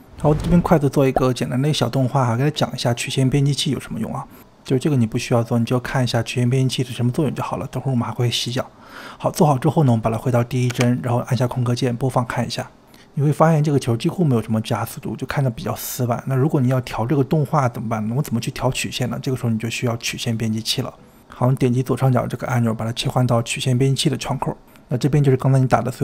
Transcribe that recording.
好，我这边快速做一个简单的一个小动画哈，给大家讲一下曲线编辑器有什么用啊？就是这个你不需要做，你就看一下曲线编辑器是什么作用就好了。等会儿我们还会细讲。好，做好之后呢，我们把它回到第一帧，然后按下空格键播放看一下。你会发现这个球几乎没有什么加速度，就看着比较死板。那如果你要调这个动画怎么办呢？我怎么去调曲线呢？这个时候你就需要曲线编辑器了。好，你点击左上角这个按钮，把它切换到曲线编辑器的窗口。那这边就是刚才你打的